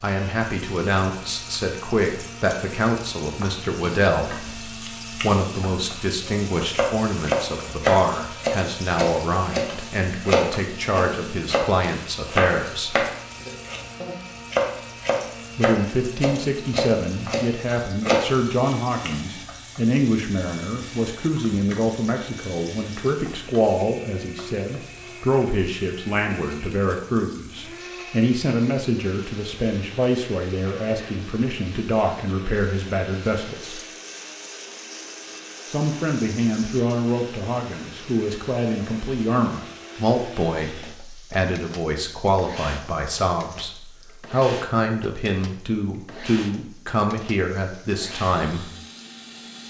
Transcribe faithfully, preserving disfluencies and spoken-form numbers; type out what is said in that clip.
"I am happy to announce," said Quigg, "that the counsel of Mister Whedell, one of the most distinguished ornaments of the bar, has now arrived, and will take charge of his client's affairs." But in fifteen sixty-seven it happened that Sir John Hawkins, an English mariner, was cruising in the Gulf of Mexico when a terrific squall, as he said, drove his ships landward to Vera Cruz, and he sent a messenger to the Spanish viceroy there asking permission to dock and repair his battered vessels. Some friendly hand threw out a rope to Hawkins, who was clad in complete armor. "Maltboy," added a voice qualified by sobs, "how kind of him to to come here at this time."